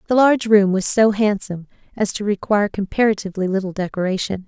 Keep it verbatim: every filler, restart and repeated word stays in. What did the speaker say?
The large room was so handsome as to require comparatively little decoration.